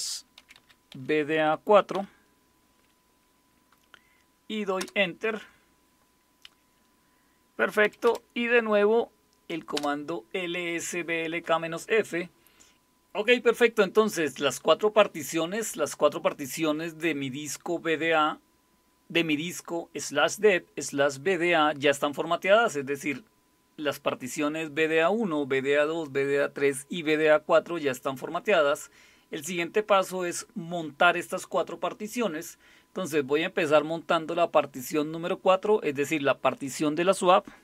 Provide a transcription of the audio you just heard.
BDA4 y doy Enter. Perfecto, y de nuevo el comando lsblk-f. Ok, perfecto. Entonces las cuatro particiones de mi disco BDA, de mi disco /dev/BDA ya están formateadas, es decir, las particiones BDA1, BDA2, BDA3 y BDA4 ya están formateadas. El siguiente paso es montar estas cuatro particiones. Entonces voy a empezar montando la partición número 4, es decir, la partición de la swap.